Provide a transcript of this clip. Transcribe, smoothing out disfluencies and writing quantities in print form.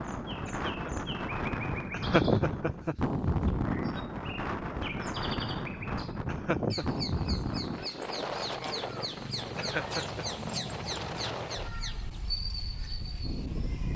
(no speech)